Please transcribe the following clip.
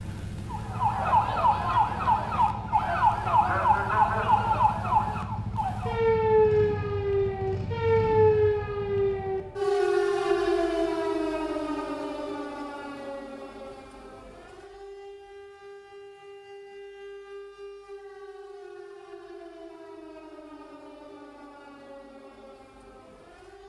(no speech)